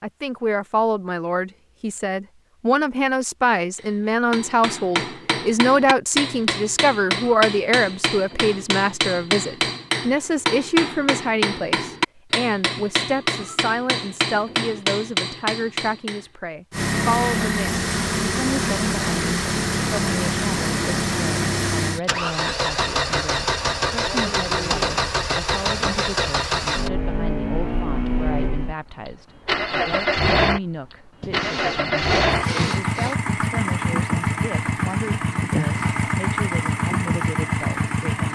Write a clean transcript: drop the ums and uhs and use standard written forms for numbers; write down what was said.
"I think we are followed, my lord," he said. "One of Hanno's spies in Manon's household is no doubt seeking to discover who are the Arabs who have paid his master a visit." Nessus issued from his hiding place, and, with steps as silent and stealthy as those of a tiger tracking his prey, followed the man. From his getting behind him, suddenly a shadow took place on the red lawn statue of Andrea. Pushing aside the water, I followed into the church and stood behind the old font where I had been baptized. A dark, gloomy nook, fit for such an entrance. To the south, skirmishers and swift wandered through the forest. Nature was an unmitigated foe.